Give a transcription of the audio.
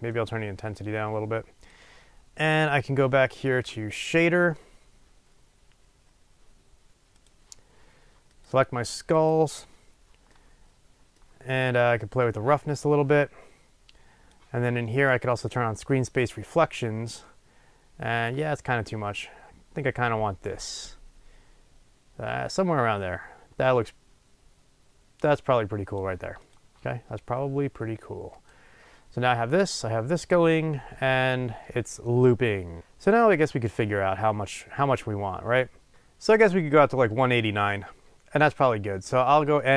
Maybe I'll turn the intensity down a little bit. And I can go back here to shader. Select my skulls. And I can play with the roughness a little bit. And then in here I could also turn on screen space reflections. And yeah, it's kind of too much. I think I kind of want this. Somewhere around there. That's probably pretty cool right there. Okay, that's probably pretty cool. So now I have this going, and it's looping. So now I guess we could figure out how much we want, right? So I guess we could go out to like 189, and that's probably good. So I'll go